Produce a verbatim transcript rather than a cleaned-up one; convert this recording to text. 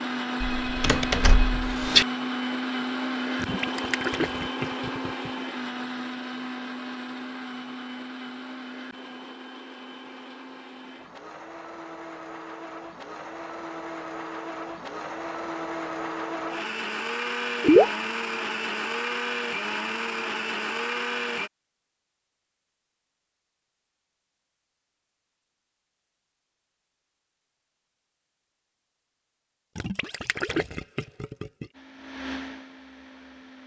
(no speech)